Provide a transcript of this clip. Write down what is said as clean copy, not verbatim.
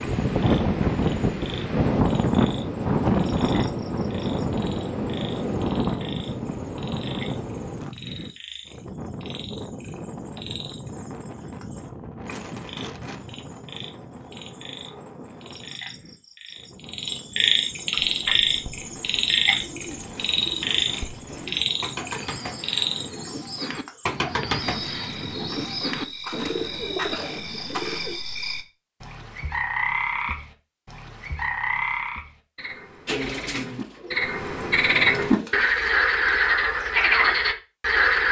(no speech)